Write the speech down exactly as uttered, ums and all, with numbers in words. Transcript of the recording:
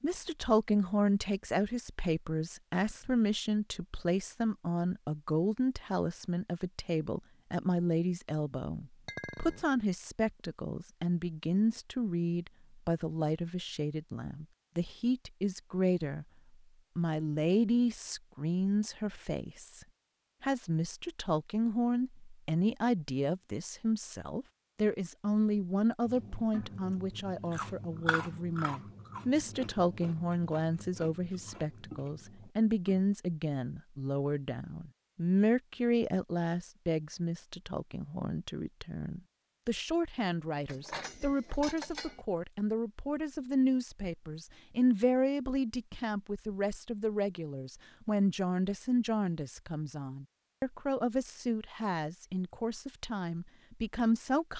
Mister Tulkinghorn takes out his papers, asks permission to place them on a golden talisman of a table at my lady's elbow, puts on his spectacles, and begins to read by the light of a shaded lamp. The heat is greater. My lady screens her face. Has Mister Tulkinghorn any idea of this himself? There is only one other point on which I offer a word of remark. Mister Tulkinghorn glances over his spectacles and begins again lower down. Mercury at last begs Mister Tulkinghorn to return. The shorthand writers, the reporters of the court, and the reporters of the newspapers invariably decamp with the rest of the regulars when Jarndyce and Jarndyce comes on. The scarecrow of a suit has, in course of time, become so